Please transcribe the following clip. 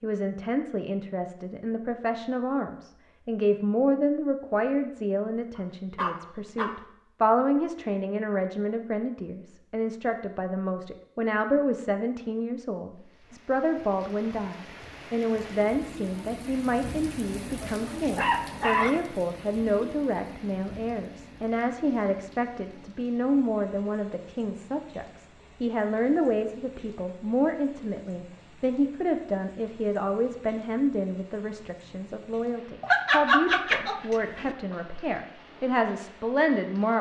He was intensely interested in the profession of arms, and gave more than the required zeal and attention to its pursuit. Following his training in a regiment of grenadiers, and instructed by the most, when Albert was 17 years old, his brother Baldwin died, and it was then seen that he might indeed become king, for Leopold had no direct male heirs, and as he had expected to be no more than one of the king's subjects, he had learned the ways of the people more intimately than he could have done if he had always been hemmed in with the restrictions of loyalty. How beautiful, were it kept in repair! It has a splendid marble